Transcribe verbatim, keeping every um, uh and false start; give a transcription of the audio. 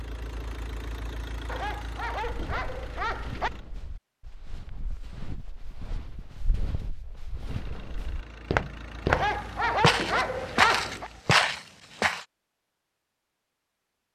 (no speech)